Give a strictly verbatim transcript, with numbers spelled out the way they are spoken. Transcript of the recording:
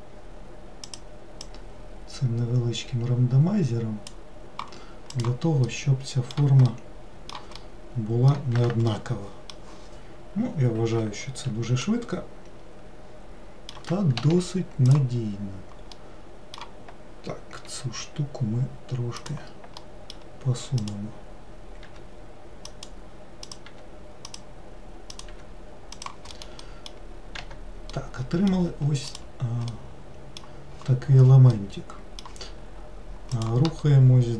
цим невеличким рандомайзером для того, щоб ця форма була не однакова. Ну, я вважаю, що це дуже швидко та досить надійно. Так, цю штуку ми трошки посунемо. Так, отримали ось а, такий елементик. А, рухаємось